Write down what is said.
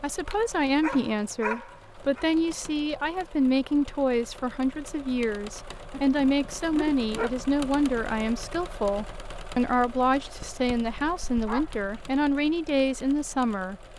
I suppose I am, he answered. But then you see, I have been making toys for hundreds of years, and I make so many it is no wonder I am skillful, and are obliged to stay in the house in the winter, and on rainy days in the summer,